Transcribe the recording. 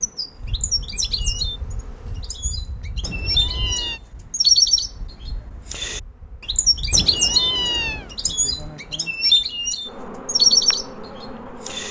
(no speech)